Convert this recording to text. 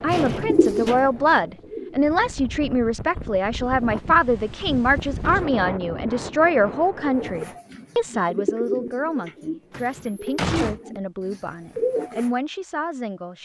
I am a prince of the royal blood, and unless you treat me respectfully, I shall have my father, the king, march his army on you and destroy your whole country. His side was a little girl monkey, dressed in pink skirts and a blue bonnet, and when she saw Zingle,